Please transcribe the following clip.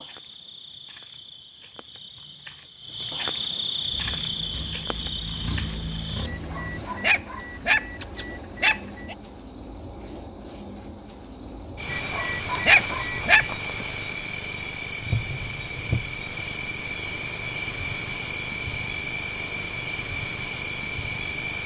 (no speech)